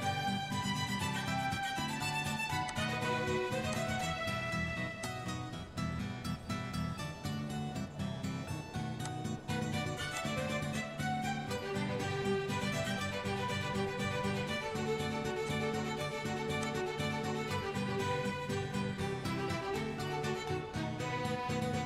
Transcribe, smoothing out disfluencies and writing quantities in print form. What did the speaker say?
(no speech)